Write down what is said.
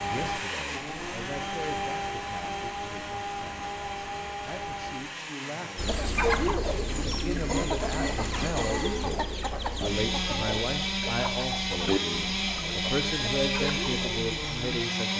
Yesterday, as I carried back the package to the I perceived she laughed. In a moment after, now I relate to my wife, I also agree. A person who has been capable of committing such